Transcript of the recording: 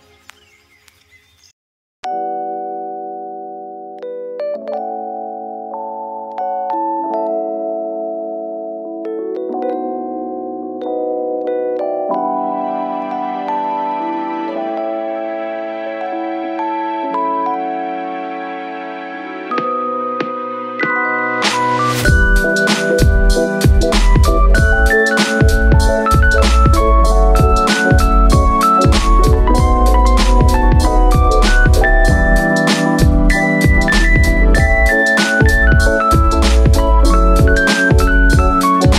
(no speech)